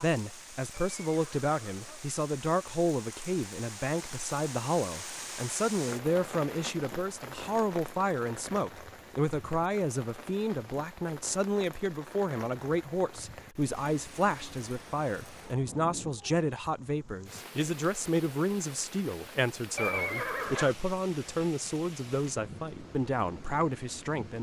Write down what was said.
Then, as Percival looked about him, he saw the dark hole of a cave in a bank beside the hollow, and suddenly therefrom issued a burst of horrible fire and smoke, and with a cry as of a fiend, a black knight suddenly appeared before him on a great horse, whose eyes flashed as with fire, and whose nostrils jetted hot vapors. "It is a dress made of rings of steel," answered Sir Owen, "which I put on to turn the swords of those I fight." Up and down, proud of his strength and